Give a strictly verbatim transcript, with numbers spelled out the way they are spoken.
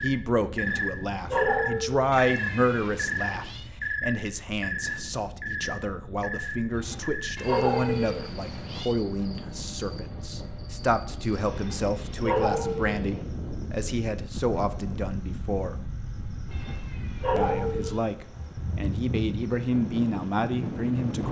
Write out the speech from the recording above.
He broke into a laugh, a dry, murderous laugh, and his hands sought each other while the fingers twitched over one another like coiling serpents. He stopped to help himself to a glass of brandy, as he had so often done before. "I am his like." And he bade Ibrahim bin al-Mahdi bring him to